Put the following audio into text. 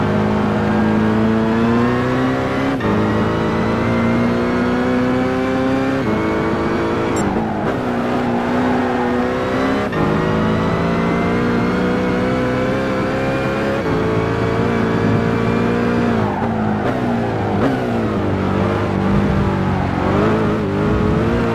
(no speech)